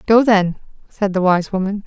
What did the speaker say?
"Go then," said the wise woman.